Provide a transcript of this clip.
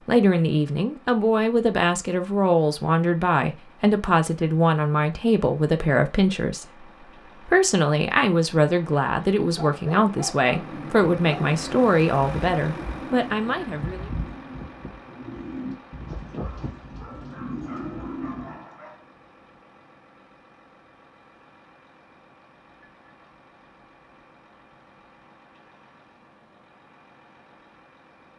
Later in the evening, a boy with a basket of rolls wandered by and deposited one on my table with a pair of pincers. Personally, I was rather glad that it was working out this way, for it would make my story all the better, but I might have really...